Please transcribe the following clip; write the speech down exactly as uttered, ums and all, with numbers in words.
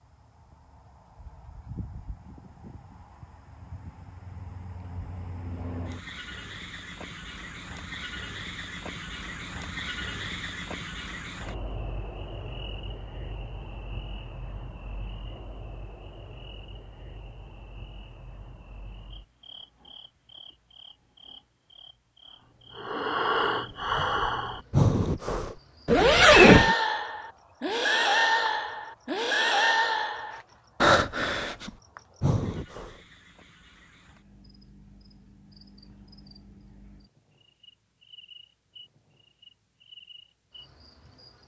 (no speech)